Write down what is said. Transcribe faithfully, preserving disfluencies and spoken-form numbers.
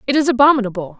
It is abominable.